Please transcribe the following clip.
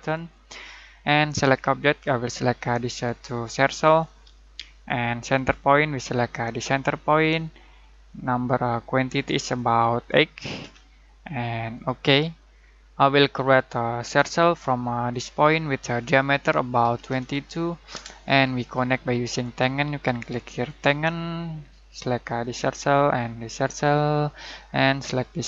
button and select object. I will select this to circle, and center point we select the center point. Number quantity is about 8, and okay. I will create a circle from this point with a diameter about 22, and we connect by using tangent. You can click here tangent, select the circle and the circle, and select this